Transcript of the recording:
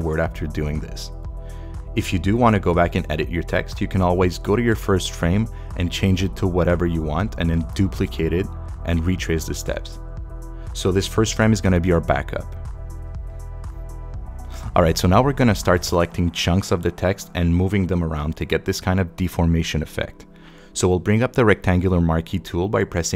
Word after doing this. If you do want to go back and edit your text, you can always go to your first frame and change it to whatever you want and then duplicate it and retrace the steps. So this first frame is going to be our backup. Alright, so now we're going to start selecting chunks of the text and moving them around to get this kind of deformation effect. So we'll bring up the rectangular marquee tool by pressing